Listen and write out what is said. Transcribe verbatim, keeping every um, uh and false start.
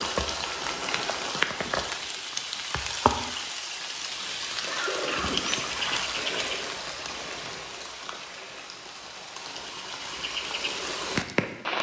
(no speech)